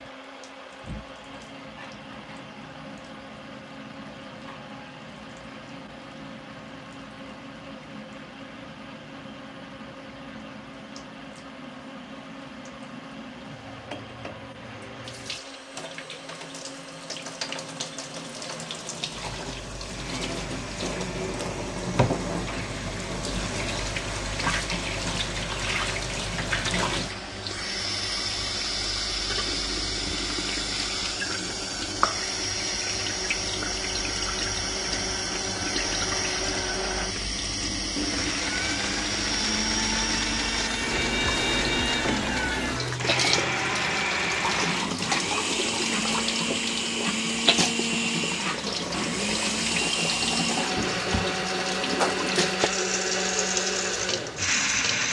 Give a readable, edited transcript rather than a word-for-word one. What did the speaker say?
(no speech)